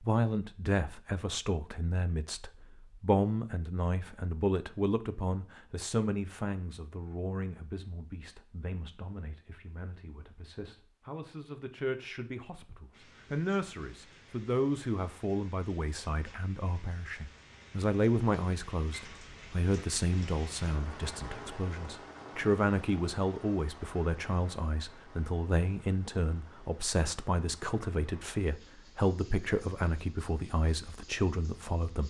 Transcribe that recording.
Violent death ever stalked in their midst. Bomb and knife and bullet were looked upon as so many fangs of the roaring abysmal beast. They must dominate if humanity were to persist. Palaces of the church should be hospitals and nurseries for those who have fallen by the wayside and are perishing. As I lay with my eyes closed, I heard the same dull sound of distant explosions. The picture of anarchy was held always before their child's eyes, until they, in turn, obsessed by this cultivated fear, held the picture of anarchy before the eyes of the children that followed them.